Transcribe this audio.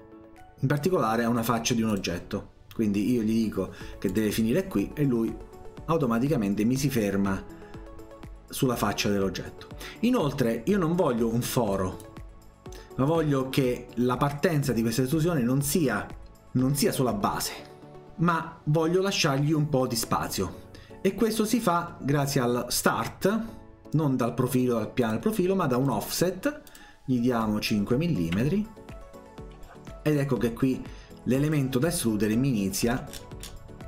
In particolare ha una faccia di un oggetto, quindi io gli dico che deve finire qui e lui automaticamente mi si ferma sulla faccia dell'oggetto. Inoltre io non voglio un foro, ma voglio che la partenza di questa estrusione non sia sulla base, ma voglio lasciargli un po' di spazio, e questo si fa grazie al start, non dal profilo, dal piano del profilo, ma da un offset. Gli diamo 5 mm ed ecco che qui l'elemento da estrudere mi inizia